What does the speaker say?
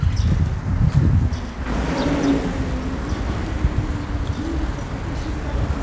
(no speech)